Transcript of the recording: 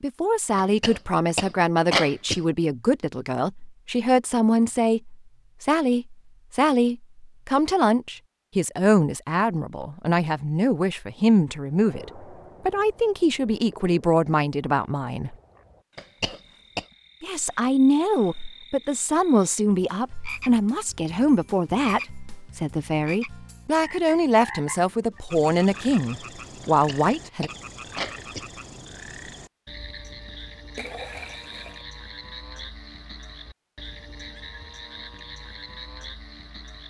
Before Sally could promise her grandmother Great she would be a good little girl, she heard someone say, "Sally, Sally, come to lunch." His own is admirable, and I have no wish for him to remove it, but I think he should be equally broad-minded about mine. Yes, I know, but the sun will soon be up, and I must get home before that, said the fairy. Black had only left himself with a pawn and a king, while White had...